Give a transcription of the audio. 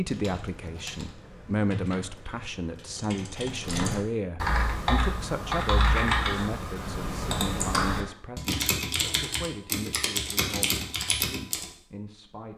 The application, murmured a most passionate salutation in her ear, and took such other gentle methods of signifying his presence, that persuaded him that she was recalled to sleep, in spite